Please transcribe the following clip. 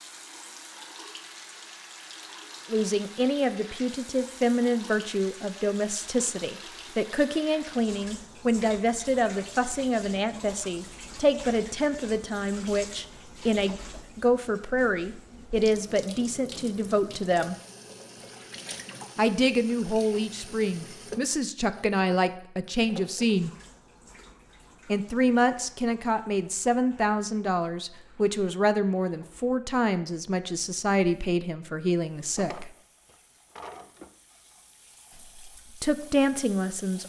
losing any of the putative feminine virtue of domesticity, that cooking and cleaning, when divested of the fussing of an Aunt Bessie, take but 1/10 of the time which, in a Gopher Prairie, it is but decent to devote to them. I dig a new hole each spring. Mrs. Chuck and I like a change of scene. In 3 months, Kennicott made $7,000, which was rather more than 4 times as much as society paid him for healing the sick. Took dancing lessons